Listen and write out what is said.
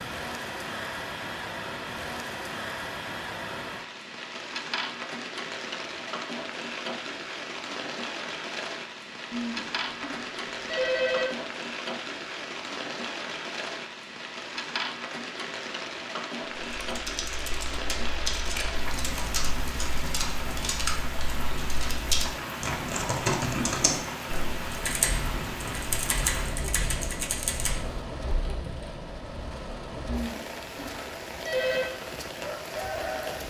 (no speech)